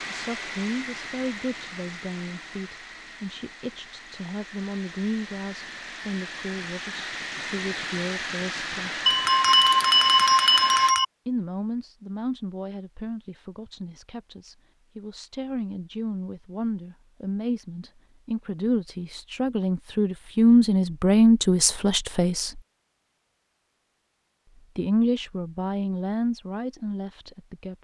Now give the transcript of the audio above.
The soft wind was very good to those dangling feet, and she itched to have them on the green grass and the cool waters through which the old girl splashed. In the moment, the mountain boy had apparently forgotten his captors. He was staring at June with wonder, amazement, incredulity struggling through the fumes in his brain to his flushed face. The English were buying lands right and left at the gap,